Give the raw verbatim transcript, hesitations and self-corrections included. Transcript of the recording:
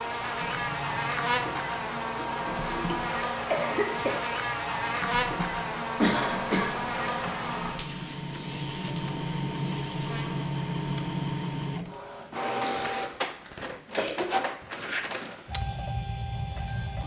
(no speech)